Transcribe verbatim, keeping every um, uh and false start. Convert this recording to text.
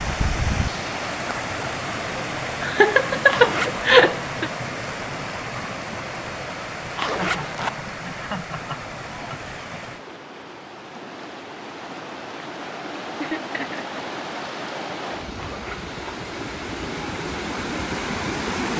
(no speech)